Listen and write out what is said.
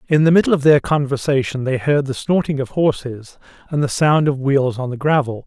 In the middle of their conversation they heard the snorting of horses and the sound of wheels on the gravel,